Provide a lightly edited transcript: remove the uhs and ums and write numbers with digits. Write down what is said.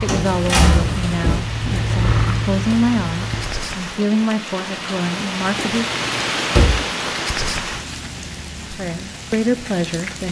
It was all over with me now, I said, closing my eyes and feeling my forehead growing remarkably greater pleasure than